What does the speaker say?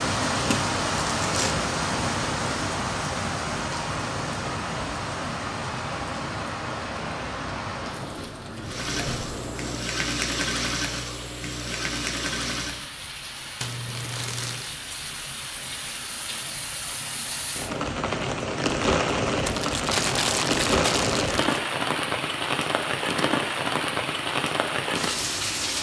(no speech)